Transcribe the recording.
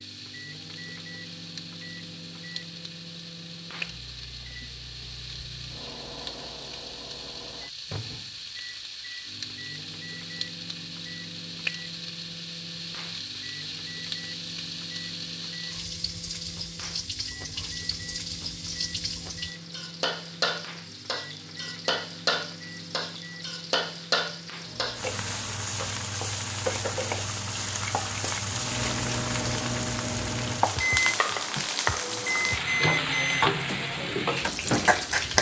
(no speech)